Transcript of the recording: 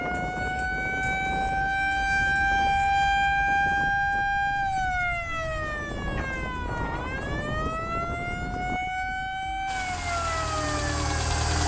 (no speech)